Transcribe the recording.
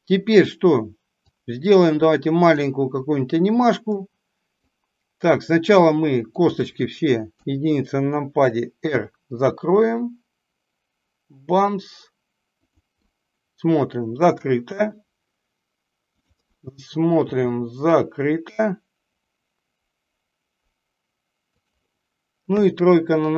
Теперь что? Сделаем давайте маленькую какую-нибудь анимашку. Так, сначала мы косточки все единицы на нампаде R закроем. Бамс. Смотрим, закрыто. Смотрим, закрыто. Ну и тройка на